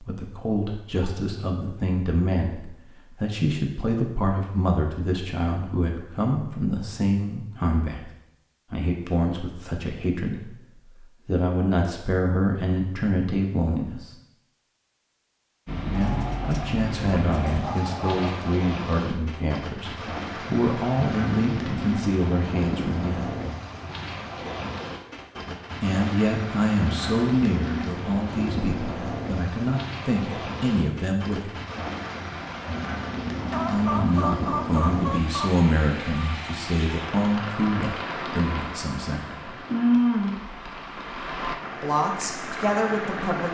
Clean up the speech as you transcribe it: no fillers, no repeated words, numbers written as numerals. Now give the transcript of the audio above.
with the cold justice of the thing demanded that she should play the part of mother to this child who had come from the same convent. I hate Florence with such a hatred that I would not spare her an eternity of loneliness. Now, what chance had I against those 3 hardened campers, who were all in league to conceal their hands from me? And yet I am so near to all these people that I cannot think any of them wicked. I am not going to be so American to say that all true love demands some sacrifice. Blocks, together with the public